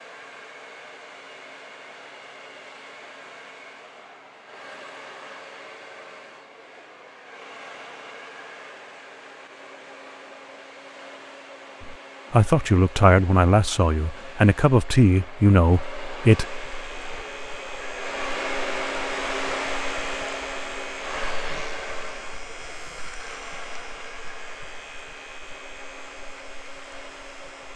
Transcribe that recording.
I thought you looked tired when I last saw you, and a cup of tea, you know, it...